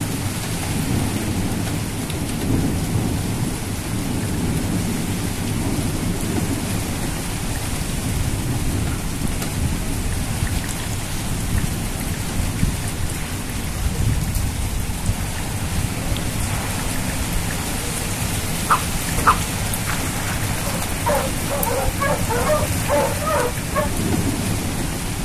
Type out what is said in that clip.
(no speech)